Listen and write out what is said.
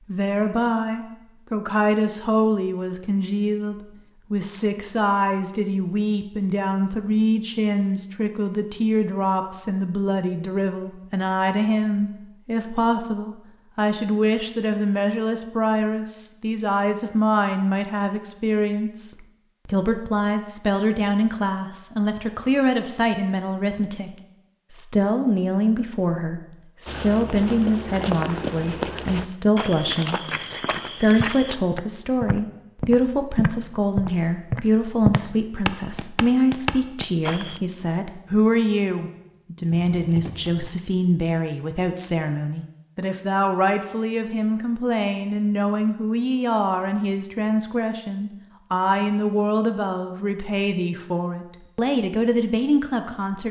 Thereby Cocytus wholly was congealed. With 6 eyes did he weep, and down 3 chins trickled the teardrops and the bloody drivel. And I to him, if possible, I should wish that of the measureless Briareus these eyes of mine might have experience. Gilbert Blythe spelled her down in class, and left her clear out of sight in mental arithmetic. Still kneeling before her, still bending his head modestly, and still blushing, Fairyfoot told his story. Beautiful Princess Goldenhair, beautiful and sweet princess, may I speak to you? He said. Who are you? Demanded Miss Josephine Barry without ceremony. That if thou rightfully of him complain, and knowing who ye are and his transgression, I in the world above repay thee for it. Play to go to the debating club concert